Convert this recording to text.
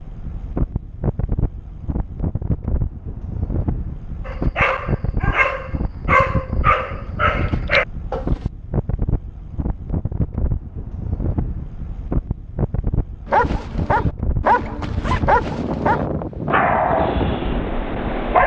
(no speech)